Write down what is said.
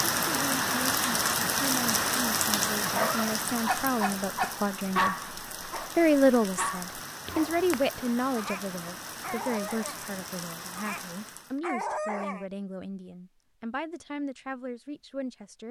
The sand prowling about the quadrangle. Very little was said. His ready wit and knowledge of the world, the very worst part of the world, unhappily, amused the languid Anglo-Indian, and by the time the travelers reached Winchester,